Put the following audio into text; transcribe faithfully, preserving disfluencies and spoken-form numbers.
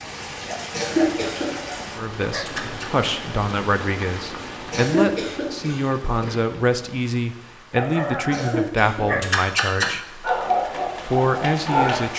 Observe this. Hush, Donna Rodriguez, and let Senor Panza rest easy, and leave the treatment of Dapple in my charge. For as he is a